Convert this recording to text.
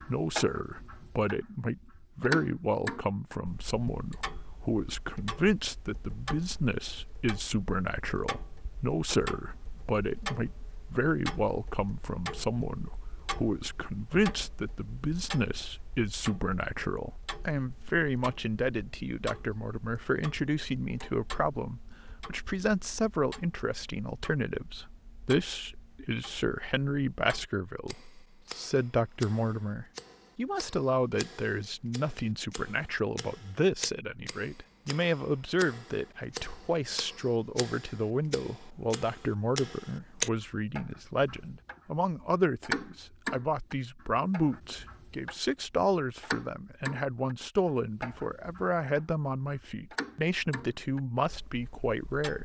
No, sir, but it might very well come from someone who is convinced that the business is supernatural. No, sir, but it might very well come from someone who is convinced that the business is supernatural. I am very much indebted to you, Dr. Mortimer, for introducing me to a problem which presents several interesting alternatives. This is Sir Henry Baskerville, said Dr. Mortimer. You must allow that there's nothing supernatural about this, at any rate. You may have observed that I twice strolled over to the window while Dr. Mortimer was reading his legend. Among other things, I bought these brown boots, gave $6 for them, and had one stolen before ever I had them on my feet. The combination of the two must be quite rare.